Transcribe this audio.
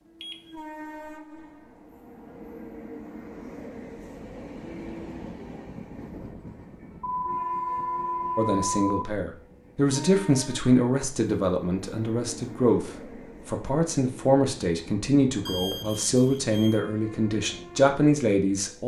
More than a single pair. There is a difference between arrested development and arrested growth, for parts in the former state continue to grow while still retaining their early condition. Japanese ladies